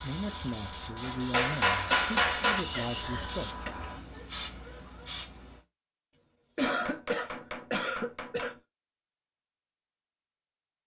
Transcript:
When it's master, we are now. Keep it like yourself.